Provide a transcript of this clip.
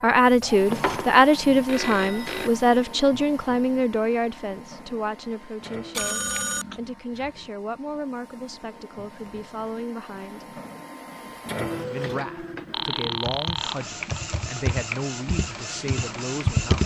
Our attitude, the attitude of the time, was that of children climbing their dooryard fence to watch an approaching show, and to conjecture what more remarkable spectacle could be following behind. In wrath, took a long cudgel, and they had no reason to say the blows were not